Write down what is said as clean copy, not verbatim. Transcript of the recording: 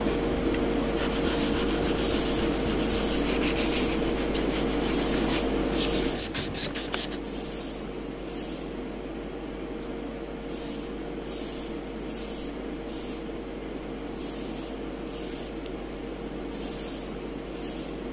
(no speech)